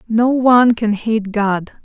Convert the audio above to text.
No one can hate God.